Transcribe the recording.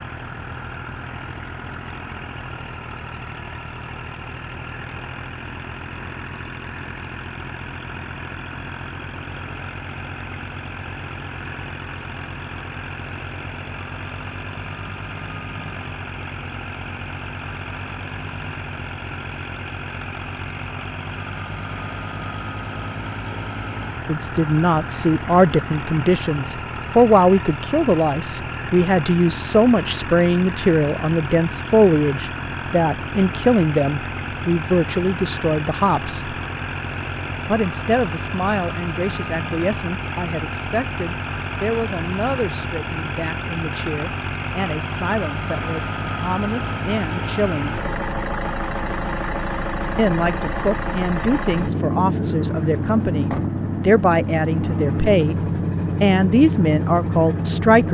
Did not suit our different conditions, for while we could kill the lice, we had to use so much spraying material on the dense foliage that, in killing them, we virtually destroyed the hops. But instead of the smile and gracious acquiescence I had expected, there was another straightening back in the chair and a silence that was ominous and chilling. Men like to cook and do things for officers of their company, thereby adding to their pay, and these men are called strikers.